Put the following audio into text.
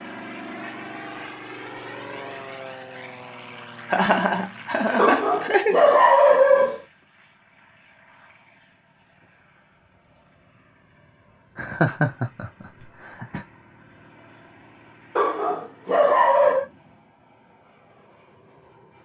(no speech)